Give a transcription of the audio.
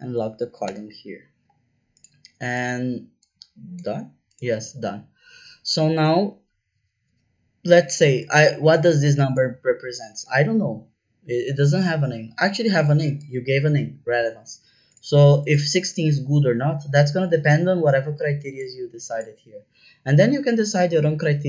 and lock the column here. And done. Yes, done. So now let's say what does this number represents? I don't know. It doesn't have a name. Actually have a name. You gave a name, relevance. So if 16 is good or not, that's going to depend on whatever criteria you decided here. And then you can decide your own criteria